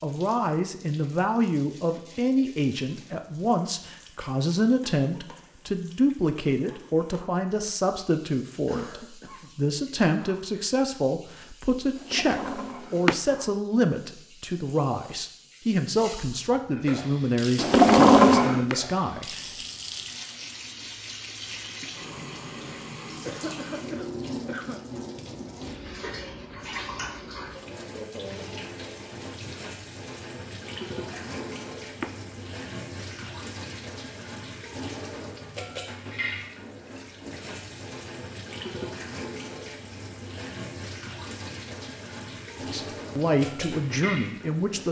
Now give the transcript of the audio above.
A rise in the value of any agent at once causes an attempt to duplicate it or to find a substitute for it. This attempt, if successful, puts a check or sets a limit to the rise. He himself constructed these luminaries and placed them in the sky. Life to a journey in which the